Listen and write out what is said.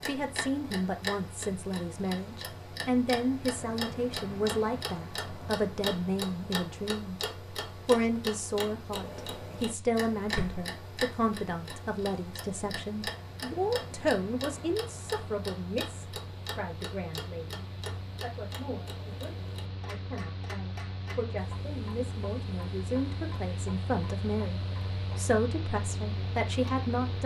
She had seen him but once since Letty's marriage, and then his salutation was like that of a dead man in a dream, for in his sore heart he still imagined her the confidante of Letty's deception. "Your tone was insufferable, miss," cried the grand lady. "But what more, Edward? I cannot tell," for just then Miss Mortimer resumed her place in front of Mary, so to press her that she had not